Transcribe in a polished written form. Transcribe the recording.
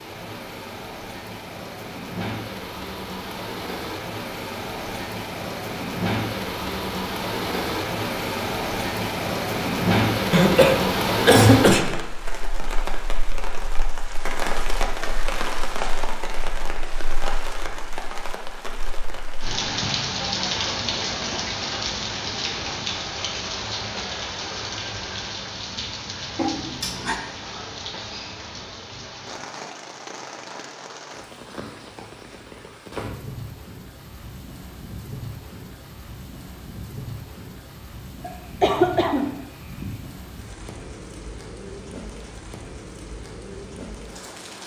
(no speech)